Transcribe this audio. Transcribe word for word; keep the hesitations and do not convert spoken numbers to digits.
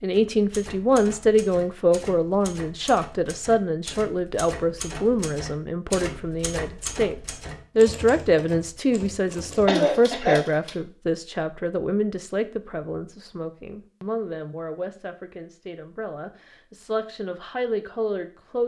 In eighteen fifty-one, steady-going folk were alarmed and shocked at a sudden and short-lived outburst of bloomerism imported from the United States. There's direct evidence, too, besides the story in the first paragraph of this chapter, that women disliked the prevalence of smoking. Among them were a West African state umbrella, a selection of highly colored clothing